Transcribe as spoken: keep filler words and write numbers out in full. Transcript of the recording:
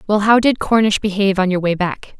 Well, how did Cornish behave on your way back?